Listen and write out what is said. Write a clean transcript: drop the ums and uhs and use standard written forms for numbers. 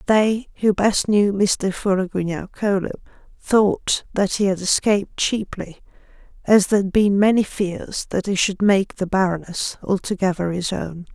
They, who best knew Mr. Furugunyaukolu, thought that he had escaped cheaply, as there had been many fears that he should make the Baroness altogether his own.